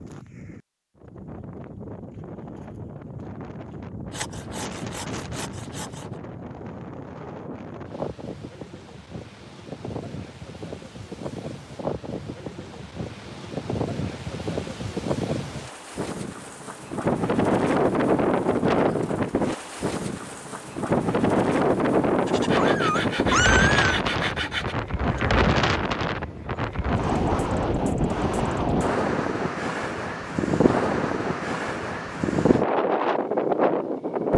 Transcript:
(no speech)